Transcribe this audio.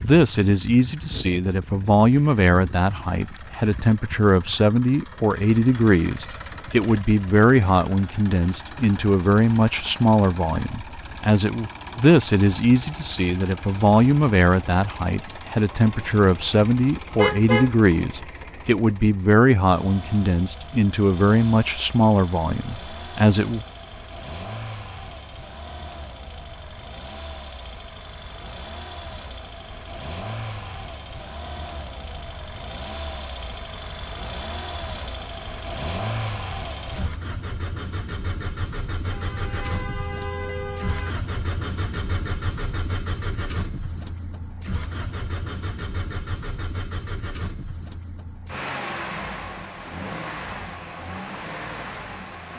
this, it is easy to see that if a volume of air at that height had a temperature of 70 or 80 degrees, it would be very hot when condensed into a very much smaller volume. It is easy to see that if a volume of air at that height had a temperature of 70 or 80 degrees, it would be very hot when condensed into a very much smaller volume.